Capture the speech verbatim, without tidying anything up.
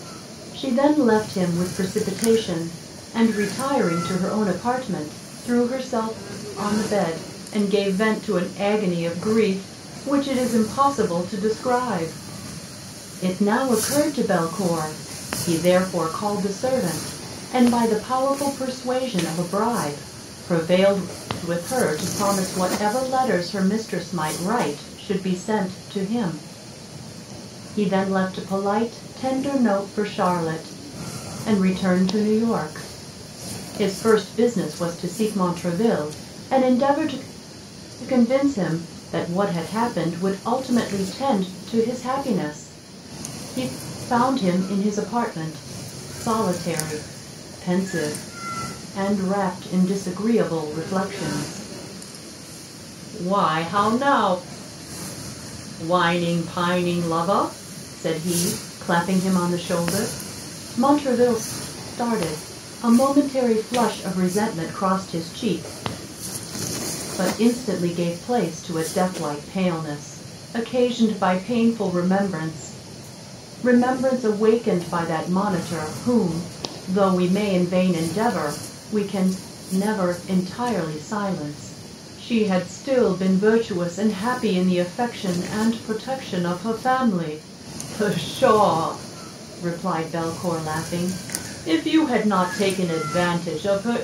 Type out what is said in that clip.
She then left him with precipitation, and retiring to her own apartment, threw herself on the bed, and gave vent to an agony of grief which it is impossible to describe. It now occurred to Belcour. He therefore called the servant, and by the powerful persuasion of a bribe, prevailed with her to promise whatever letters her mistress might write should be sent to him. He then left a polite, tender note for Charlotte, and returned to New York. His first business was to seek Montraville, and endeavor to, to convince him that what had happened would ultimately tend to his happiness. He found him in his apartment, solitary, pensive, and wrapped in disagreeable reflections. "Why, how now, whining, pining lover?" said he, clapping him on the shoulder. Montraville started. A momentary flush of resentment crossed his cheek, but instantly gave place to a death-like paleness, occasioned by painful remembrance. Remembrance awakened by that monitor whom, though we may in vain endeavor, we can never entirely silence. She had still been virtuous and happy in the affection and protection of her family. "Pshaw!" replied Belcour, laughing. "If you had not taken advantage of her